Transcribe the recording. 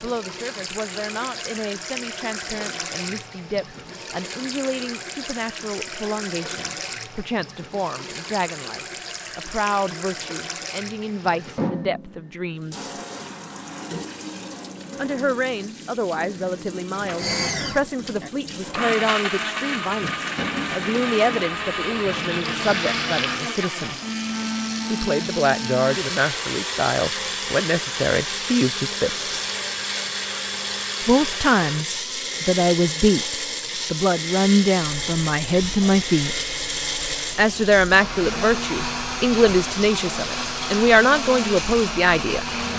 Below the surface, was there not, in a semi-transparent and misty dip, an undulating supernatural prolongation, perchance deformed and dragon-like, a proud virtue, ending in vice in the depth of dreams? Under her reign, otherwise relatively mild, pressing for the fleet was carried on with extreme violence, a gloomy evidence that the Englishman is a subject rather than a citizen. He played the blackguard in a masterly style. When necessary, he used his fists. Both times that I was beat, the blood ran down from my head to my feet. As to their immaculate virtue, England is tenacious of it, and we are not going to oppose the idea.